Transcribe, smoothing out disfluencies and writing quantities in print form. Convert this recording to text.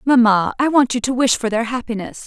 Mama, I want you to wish for their happiness.